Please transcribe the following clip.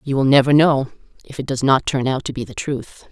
You will never know if it does not turn out to be the truth.